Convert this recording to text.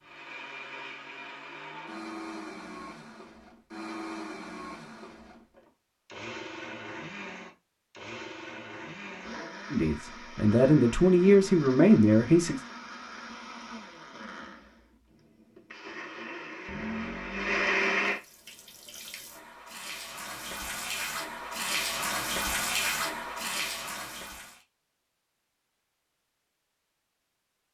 And that in the 20 years he remained there, he